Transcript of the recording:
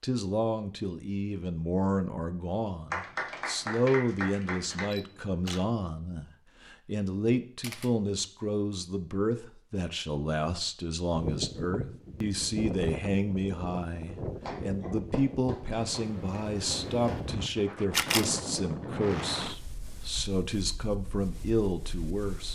'Tis long till eve and morn are gone, slow the endless night comes on, and late to fullness grows the birth that shall last as long as earth. You see they hang me high, and the people passing by stop to shake their fists and curse. So 'tis come from ill to worse.